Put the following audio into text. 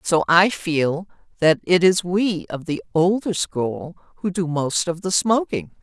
So I feel that it is we of the older school who do most of the smoking.